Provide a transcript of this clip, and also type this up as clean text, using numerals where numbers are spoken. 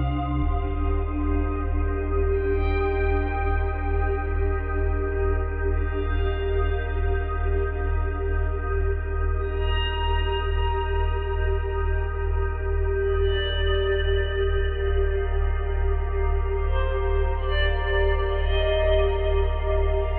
(no speech)